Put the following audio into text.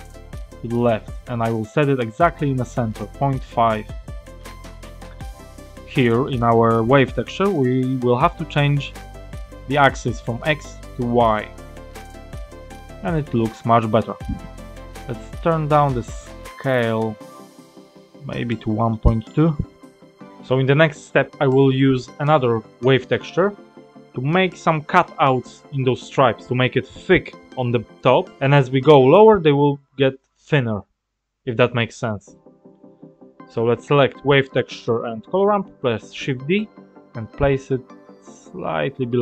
to the left, and I will set it exactly in the center, 0.5. Here in our wave texture we will have to change the axis from X to Y, and it looks much better. Let's turn down the scale maybe to 1.2. So in the next step I will use another wave texture to make some cutouts in those stripes, to make it thick on the top, and as we go lower they will get thinner, if that makes sense. So let's select wave texture and color ramp, press Shift D and place it slightly below